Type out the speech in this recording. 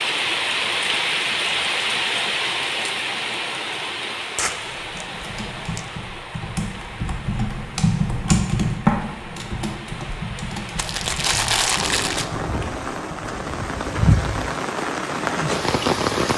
(no speech)